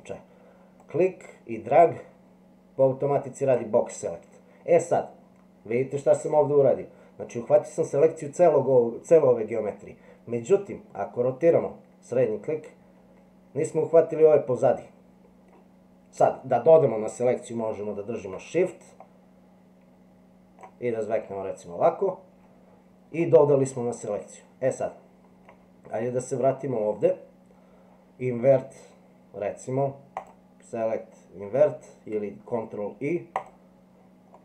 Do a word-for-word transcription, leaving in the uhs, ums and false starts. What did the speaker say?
Klik i drag, po automatici radi box select. E sad, vidite šta sam ovdje uradio. Znači, uhvatio sam selekciju cele ove geometrije. Međutim, ako rotiramo srednji klik, nismo uhvatili ove pozadi. Sad, da dodamo na selekciju, možemo da držimo shift i da zveknemo recimo ovako. I dodali smo na selekciju. E sad, ajde da se vratimo ovdje. Invert, recimo, select, invert ili control i.